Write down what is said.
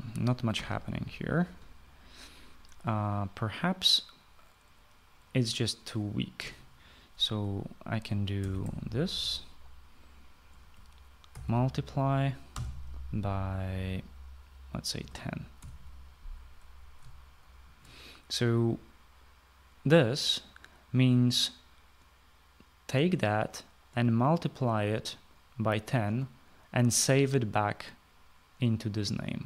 Not much happening here. Perhaps it's just too weak. So I can do this. Multiply by, let's say, 10. So this means take that and multiply it by 10 and save it back into this name.